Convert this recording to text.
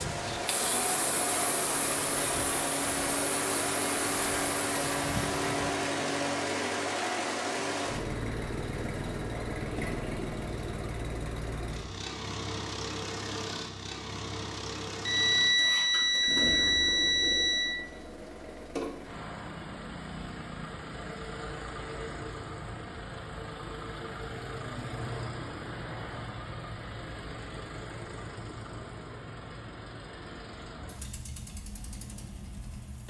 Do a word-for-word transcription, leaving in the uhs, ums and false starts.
(no speech)